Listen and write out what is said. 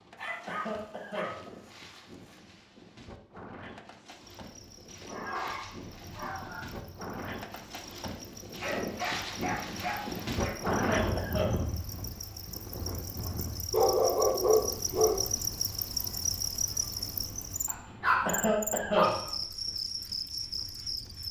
(no speech)